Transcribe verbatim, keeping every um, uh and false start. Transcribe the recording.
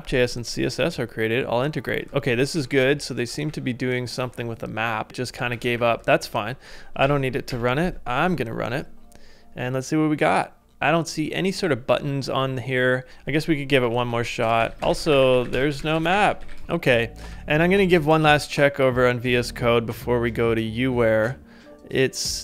J S and C S S are created. I'll integrate. Okay, this is good. So they seem to be doing something with the map. Just kind of gave up. That's fine. I don't need it to run it. I'm going to run it. And let's see what we got. I don't see any sort of buttons on here. I guess we could give it one more shot. Also, there's no map. Okay, and I'm going to give one last check over on V S Code before we go to UWare. It's